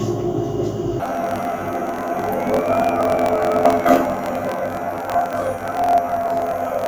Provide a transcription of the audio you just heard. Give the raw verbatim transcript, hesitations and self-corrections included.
(no speech)